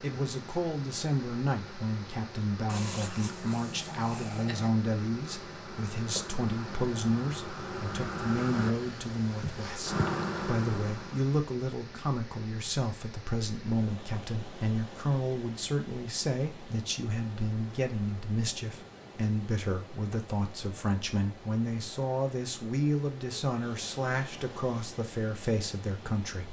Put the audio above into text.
It was a cold December night when Captain Baumgarten marched out of Les Andelys with his 20 prisoners and took the main road to the northwest. "By the way, you look a little comical yourself at the present moment, Captain, and your colonel would certainly say that you had been getting into mischief." And bitter were the thoughts of Frenchmen when they saw this wheel of dishonor slashed across the fair face of their country.